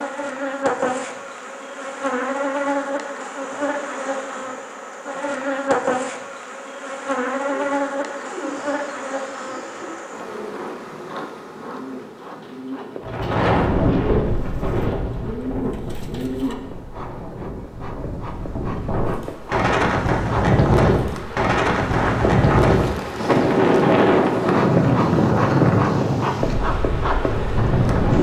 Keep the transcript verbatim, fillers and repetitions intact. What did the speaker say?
(no speech)